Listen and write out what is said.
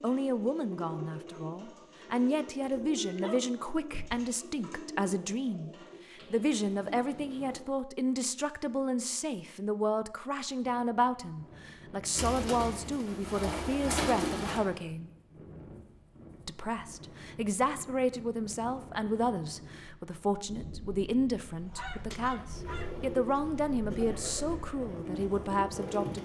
only a woman gone after all. And yet he had a vision quick and distinct as a dream. The vision of everything he had thought indestructible and safe in the world crashing down about him, like solid walls do before the fierce breath of a hurricane. Depressed, exasperated with himself and with others, with the fortunate, with the indifferent, with the callous. Yet the wrong done him appeared so cruel that he would perhaps have dropped a